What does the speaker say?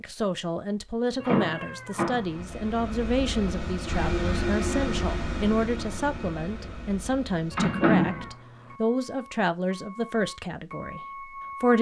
social and political matters, the studies and observations of these travelers are essential in order to supplement, and sometimes to correct, those of travelers of the first category.